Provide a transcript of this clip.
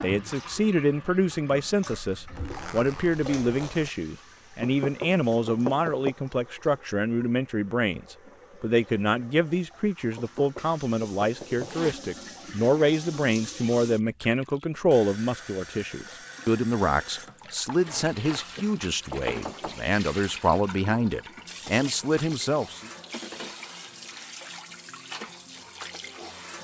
They had succeeded in producing by synthesis what appeared to be living tissues, and even animals of moderately complex structure and rudimentary brains, but they could not give these creatures the full complement of life's characteristics, nor raise the brains to more than mechanical control of muscular tissues. Good in the rocks, Slid sent his hugest wave, and others followed behind it, and Slid himself